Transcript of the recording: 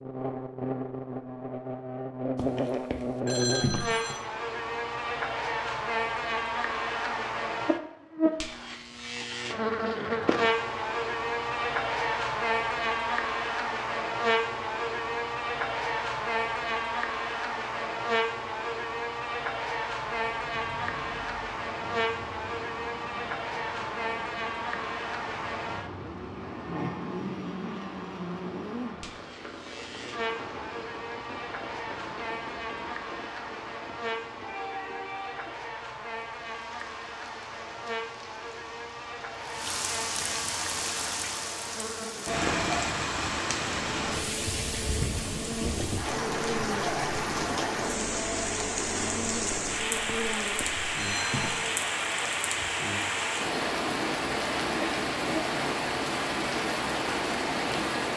(no speech)